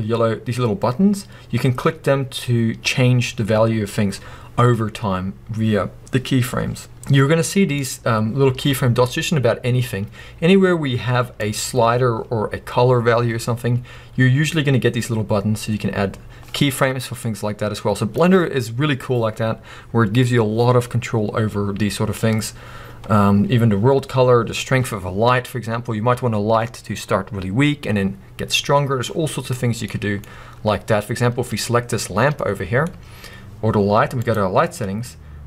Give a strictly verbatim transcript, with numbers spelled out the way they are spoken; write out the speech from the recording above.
yellow, these little buttons, you can click them to change the value of things over time via the keyframes. You're going to see these um, little keyframe dots just in about anything. Anywhere where you have a slider or a color value or something, you're usually going to get these little buttons, so you can add keyframes for things like that as well. So Blender is really cool like that, where it gives you a lot of control over these sort of things. Um, even the world color, the strength of a light, for example. You might want a light to start really weak and then get stronger. There's all sorts of things you could do like that. For example, if we select this lamp over here, or the light, and we go to our light settings,